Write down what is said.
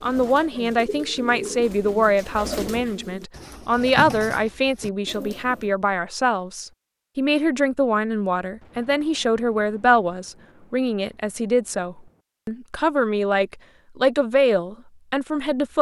On the one hand, I think she might save you the worry of household management. On the other, I fancy we shall be happier by ourselves." He made her drink the wine and water, and then he showed her where the bell was, ringing it as he did so. "Cover me like a veil, and from head to foot